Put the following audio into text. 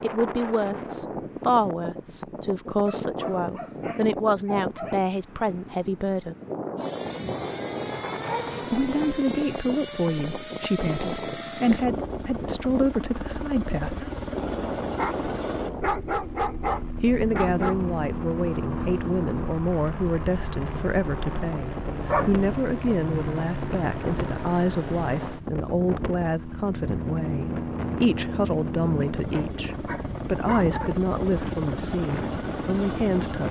It would be worse, far worse, to have caused such woe, than it was now to bear his present heavy burden. "I went down to the gate to look for you," she panted, "and had strolled over to the side path." Here in the gathering light were waiting 8 women or more who were destined forever to pay, who never again would laugh back into the eyes of life in the old glad, confident way. Each huddled dumbly to each, but eyes could not lift from the sea, only hands touched